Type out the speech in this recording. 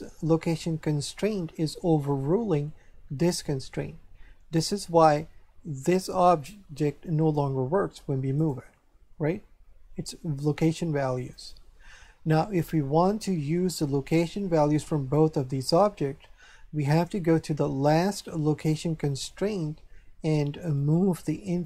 location constraint is overruling this constraint. This is why this object no longer works when we move it, right? It's location values. Now, if we want to use the location values from both of these objects, we have to go to the last location constraint and move the